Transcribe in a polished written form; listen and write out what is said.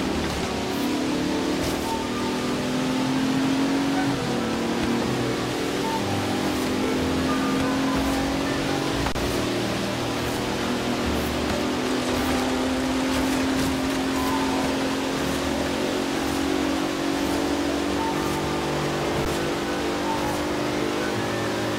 (no speech)